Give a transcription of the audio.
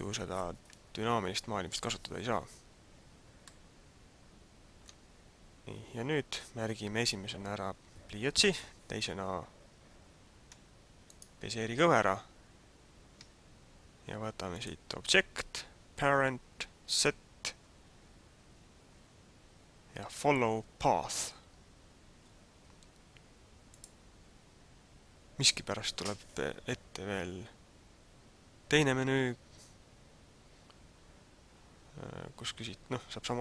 ju seda dünaamilist maalimist kasutada ei saa. Nii, ja nüüd märgime esimesena ära pliiatsi, teisena beseeri kõvera ja võtame siit object, parent, set ja follow path. Miskipärast tuleb ette veel teine menüü, kus küsid, saab sama